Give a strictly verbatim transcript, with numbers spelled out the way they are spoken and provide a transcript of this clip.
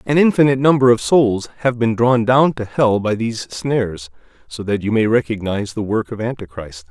An infinite number of souls have been drawn down to hell by these snares, so that you may recognize the work of Antichrist.